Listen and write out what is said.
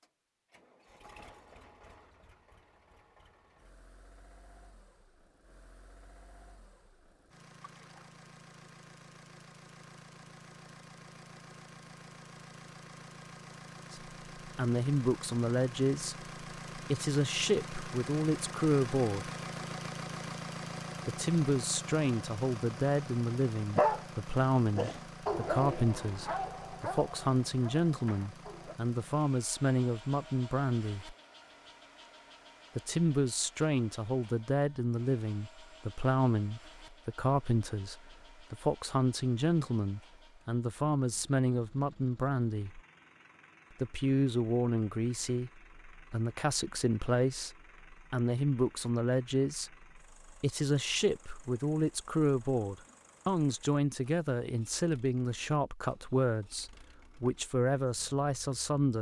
And the hymn books on the ledges. It is a ship with all its crew aboard. The timbers strain to hold the dead and the living, the ploughmen, the carpenters, the fox-hunting gentlemen, and the farmers smelling of mutton brandy. The timbers strain to hold the dead and the living, the ploughmen, the carpenters, the fox-hunting gentlemen, and the farmers smelling of mutton brandy. The pews are worn and greasy, and the cassocks in place, and the hymn books on the ledges. It is a ship with all its crew aboard, tongues joined together in syllabing the sharp-cut words, which forever slice asunder